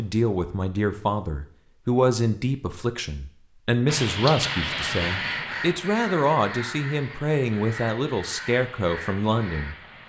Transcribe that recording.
deal with my dear father, who was in deep affliction; and Mrs. Rusk used to say, 'It's rather odd to see him praying with that little scarecrow from London.